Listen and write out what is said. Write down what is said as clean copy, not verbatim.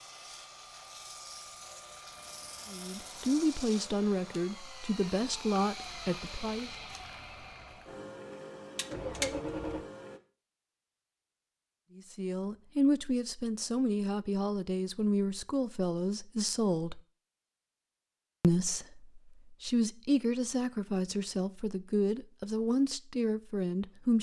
Duly placed on record to the best lot at the price. Seal, in which we have spent so many happy holidays when we were schoolfellows, is sold. She was eager to sacrifice herself for the good of the once dear friend whom